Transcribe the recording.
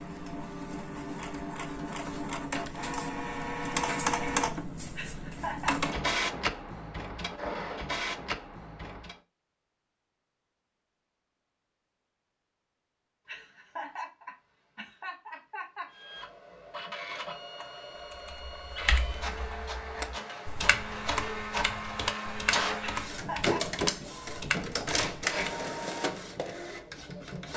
(no speech)